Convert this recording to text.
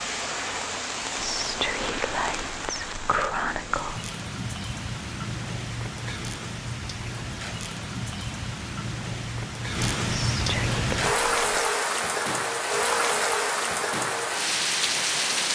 Streetlights Chronicle.